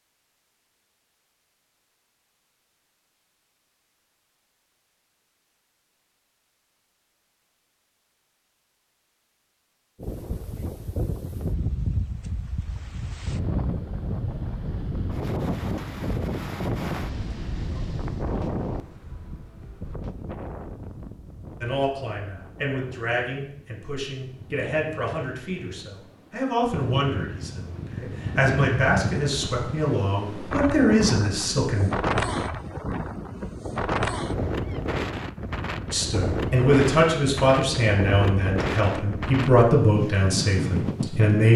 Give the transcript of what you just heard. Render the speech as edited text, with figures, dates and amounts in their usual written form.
Then I'll climb out, and with dragging and pushing, get ahead for 100 feet or so. I have often wondered, he said one day, as my basket has swept me along, what there is in this silken stone. And with a touch of his father's hand now and then to help him, he brought the boat down safely. In a